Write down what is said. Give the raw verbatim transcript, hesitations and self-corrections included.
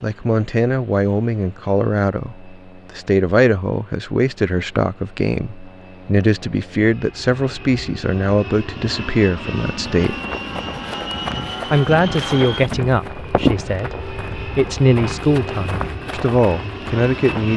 Like Montana, Wyoming, and Colorado, the state of Idaho has wasted her stock of game, and it is to be feared that several species are now about to disappear from that state. "I'm glad to see you're getting up," she said. "It's nearly school time." First of all, Connecticut needs